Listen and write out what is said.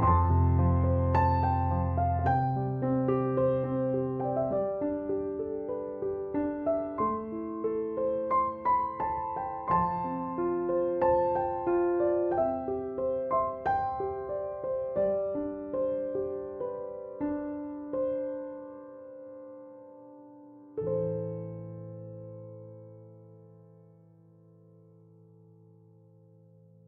(no speech)